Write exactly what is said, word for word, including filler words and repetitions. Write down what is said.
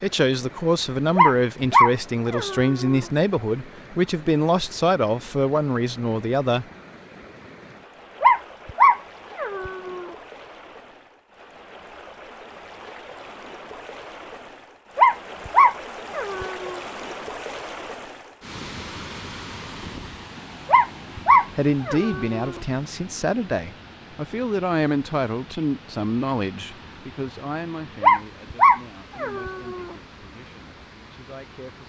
It shows the course of a number of interesting little streams in this neighbourhood, which have been lost sight of for one reason or the other. Had indeed been out of town since Saturday. I feel that I am entitled to some knowledge, because I and my family are just now in the most ambiguous position. Should I care for